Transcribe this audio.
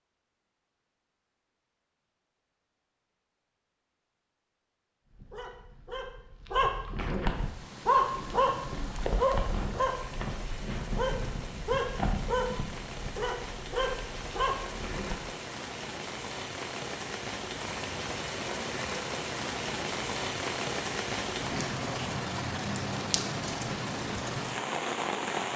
(no speech)